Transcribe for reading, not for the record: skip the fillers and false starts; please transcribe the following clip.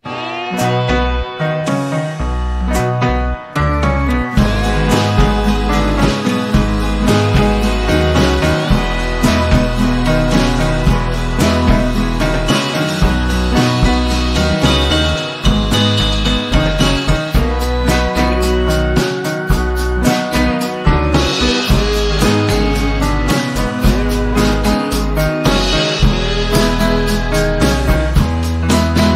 (no speech)